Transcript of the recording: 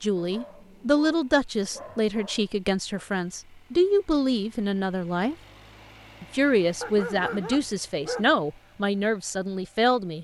Julie, the little Duchess laid her cheek against her friend's. Do you believe in another life? Furious with that Medusa's face. No, my nerves suddenly failed me.